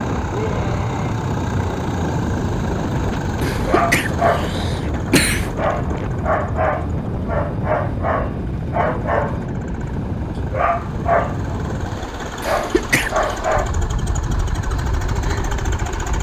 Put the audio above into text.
(no speech)